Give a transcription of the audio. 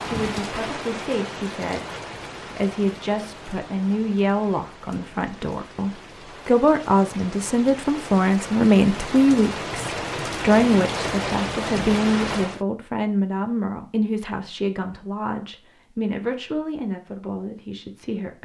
He would be perfectly safe, he said, as he had just put a new Yale lock on the front door. Gilbert Osmond descended from Florence and remained 3 weeks, during which the fact of her being with his old friend Madame Merle, in whose house she had gone to lodge, made it virtually inevitable that he should see her